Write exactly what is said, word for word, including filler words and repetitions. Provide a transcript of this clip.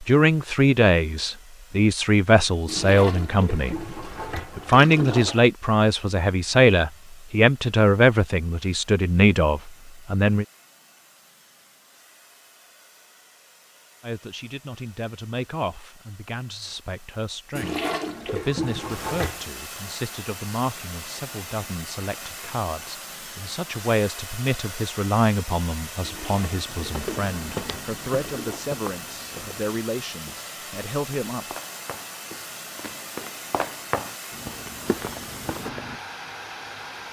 During three days, these three vessels sailed in company, but finding that his late prize was a heavy sailer, he emptied her of everything that he stood in need of, and then realized that she did not endeavour to make off, and began to suspect her strength. The business referred to consisted of the marking of several dozen selected cards, in such a way as to permit of his relying upon them as upon his bosom friend. Her threat of the severance of their relations had held him up.